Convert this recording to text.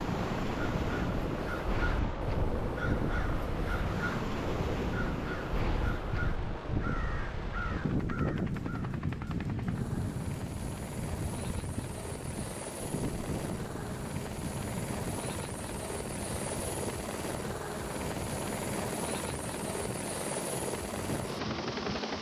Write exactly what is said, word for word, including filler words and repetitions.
(no speech)